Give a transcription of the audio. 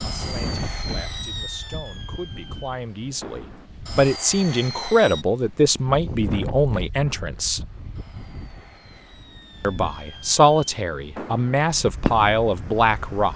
A slanting cleft in the stone could be climbed easily, but it seemed incredible that this might be the only entrance. Nearby, solitary, a massive pile of black rock